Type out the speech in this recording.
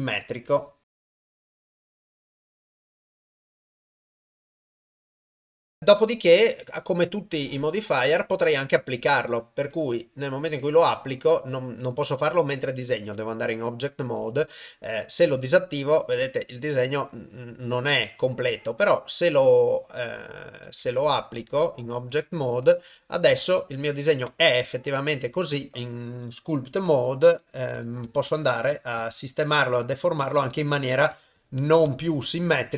metrico. Dopodiché, come tutti i modifier, potrei anche applicarlo, per cui nel momento in cui lo applico non posso farlo mentre disegno, devo andare in Object Mode. Se lo disattivo, vedete, il disegno non è completo, però se lo applico in Object Mode, adesso il mio disegno è effettivamente così. In Sculpt Mode posso andare a sistemarlo, a deformarlo anche in maniera non più simmetrica,